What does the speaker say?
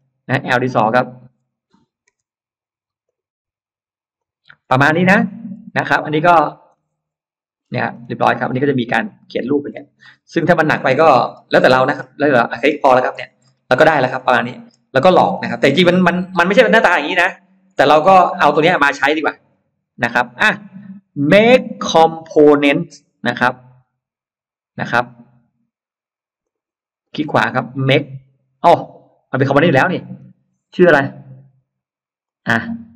นะ L ที่2ครับประมาณนี้นะครับอันนี้ก็เนี่ยเรียบร้อยครับอันนี้ก็จะมีการเขียนรูปอย่างเงี้ยซึ่งถ้ามันหนักไปก็แล้วแต่เรานะครับแล้วแต่คลิกพอแล้วครับเนี่ยเราก็ได้แล้วครับประมาณนี้แล้วก็หลอกนะครับแต่จริงมันไม่ใช่เป็นหน้าตาอย่างนี้นะแต่เราก็เอาตัวนี้มาใช้ดีกว่านะครับmake component นะครับคลิกขวาครับ make มันเป็นคอมโพเนนต์แล้วนี่ชื่ออะไร